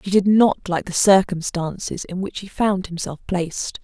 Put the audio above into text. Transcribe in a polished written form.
He did not like the circumstances in which he found himself placed.